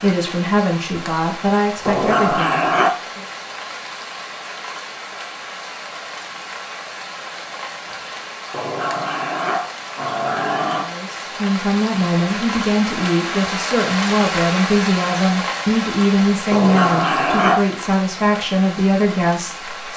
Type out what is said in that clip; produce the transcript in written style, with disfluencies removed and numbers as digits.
It is from heaven, she thought, that I expect everything. And from that moment he began to eat with a certain well-bred enthusiasm, and to eat in the same manner, to the great satisfaction of the other guests.